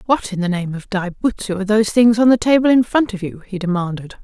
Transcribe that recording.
"What in the name of Daibutsu are those things on the table in front of you?" he demanded.